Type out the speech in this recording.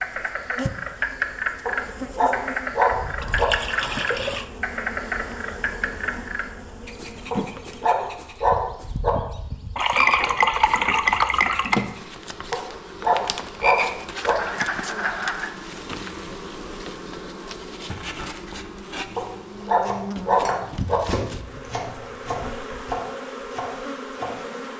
(no speech)